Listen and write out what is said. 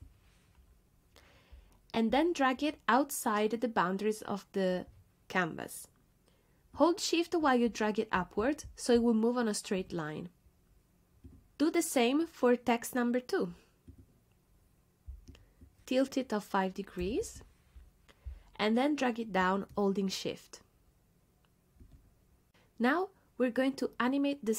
And then drag it outside the boundaries of the canvas. Hold Shift while you drag it upward so it will move on a straight line. Do the same for text number 2. Tilt it off 5 degrees and then drag it down holding Shift. Now we're going to animate the